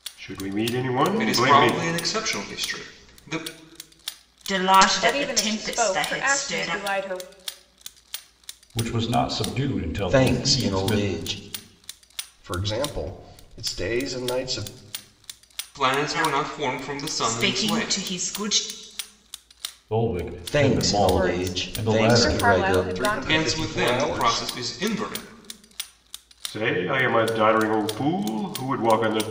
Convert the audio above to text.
Should we meet anyone? It is probably an exceptional history. Delighted at the tempest they had stirred up. Which was not subdued until... Thanks, in old age. For example, its days and nights of... Planets were not formed from the sun. Speaking to his good... Volvic. Thanks, in old age. And the latter... Hence with them, the process is inverted. Say, I am a doddering old fool who would walk on the